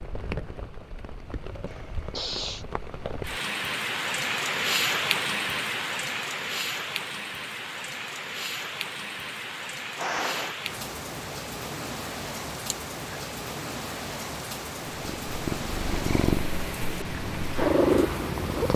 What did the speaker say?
(no speech)